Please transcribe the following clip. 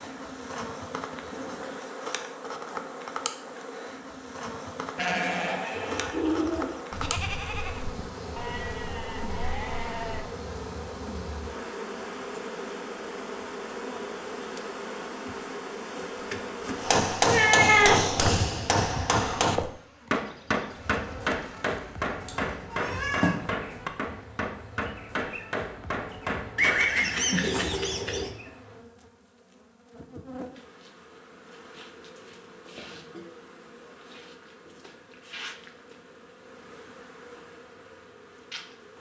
(no speech)